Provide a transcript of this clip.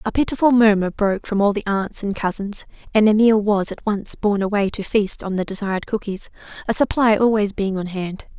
A pitiful murmur broke from all the aunts and cousins, and Emil was at once borne away to feast on the desired cookies, a supply always being on hand.